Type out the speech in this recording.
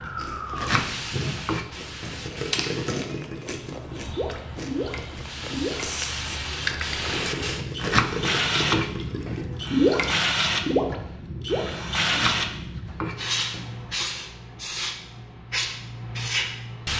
(no speech)